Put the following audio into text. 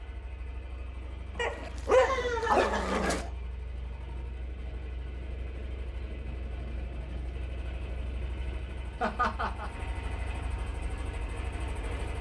(no speech)